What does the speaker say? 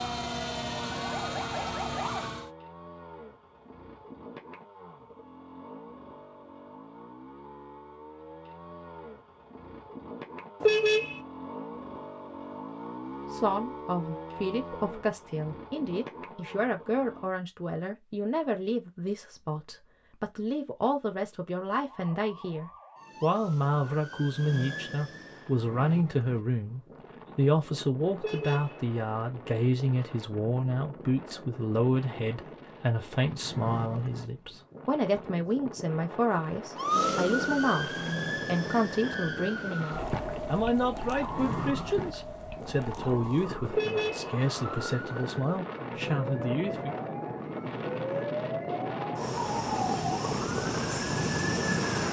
Son of Philip of Castile. Indeed, if you are a girl Orange dweller, you never leave this spot, but live all the rest of your life and die here. While Mavra Kuzminichna was running to her room, the officer walked about the yard gazing at his worn-out boots with lowered head and a faint smile on his lips. When I get my wings and my 4 eyes, I lose my mouth and can't eat or drink anymore. Am I not right, good Christians? Said the tall youth with a scarcely perceptible smile. Shouted the youth.